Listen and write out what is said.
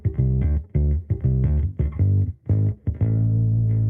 (no speech)